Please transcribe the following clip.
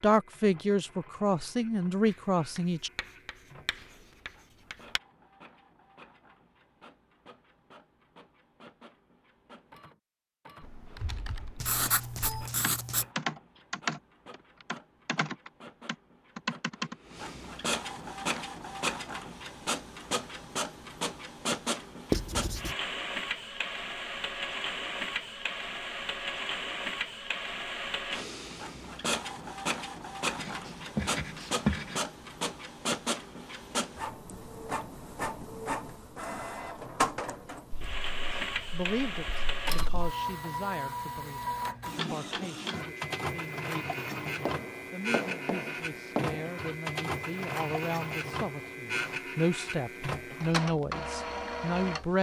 dark figures were crossing and recrossing each other. Believed it because she desired to believe it. Embarkation, which became immediately visibly scared and uneasy all around the solitude. No step, no noise, no breath.